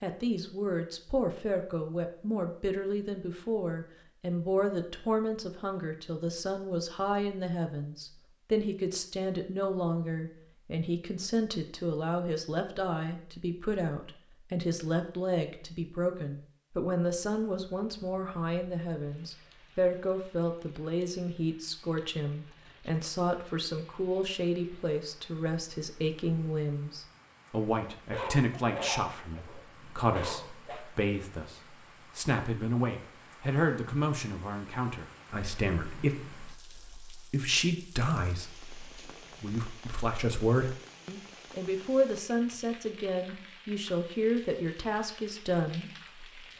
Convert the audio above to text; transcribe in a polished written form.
At these words poor Ferko wept more bitterly than before, and bore the torments of hunger till the sun was high in the heavens. Then he could stand it no longer, and he consented to allow his left eye to be put out, and his left leg to be broken. But when the sun was once more high in the heavens, Ferko felt the blazing heat scorch him, and sought for some cool shady place to rest his aching limbs. A white actinic light shot from it, caught us, bathed us. Snap had been awake, had heard the commotion of our encounter. I stammered, If she dies, will you flash us word? And before the sun sets again, you shall hear that your task is done.